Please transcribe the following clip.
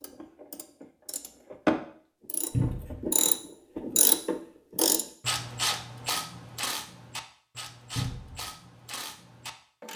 (no speech)